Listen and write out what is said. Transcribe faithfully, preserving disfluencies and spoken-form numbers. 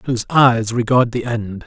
whose eyes regard the end.